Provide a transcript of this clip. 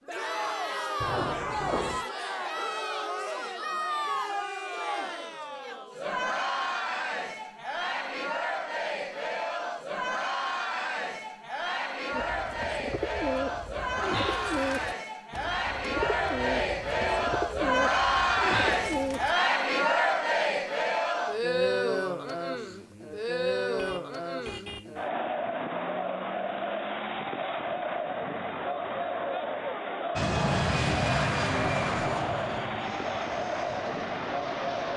(no speech)